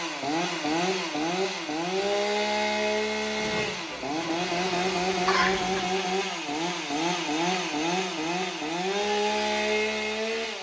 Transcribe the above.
(no speech)